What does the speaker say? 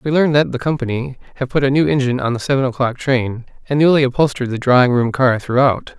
We learned that the company have put a new engine on the 7 o'clock train and newly upholstered the drawing room car throughout.